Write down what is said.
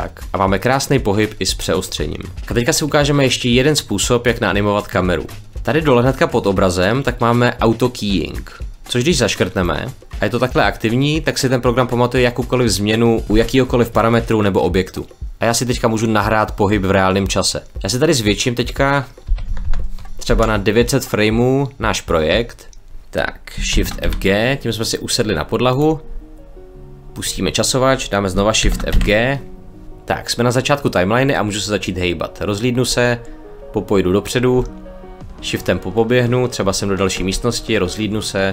Tak a máme krásný pohyb i s přeostřením. A teďka si ukážeme ještě jeden způsob, jak naanimovat kameru. Tady dole hnedka pod obrazem tak máme auto keying, což když zaškrtneme a je to takhle aktivní, tak si ten program pamatuje jakoukoliv změnu u jakýhokoliv parametru nebo objektu. A já si teďka můžu nahrát pohyb v reálném čase. Já si tady zvětším teďka třeba na 900 frameů náš projekt. Tak, Shift FG, tím jsme si usedli na podlahu. Pustíme časovač, dáme znova Shift FG. Tak, jsme na začátku timeliny a můžu se začít hejbat. Rozlídnu se, popojdu dopředu, Shiftem popoběhnu, třeba jsem do další místnosti, rozlídnu se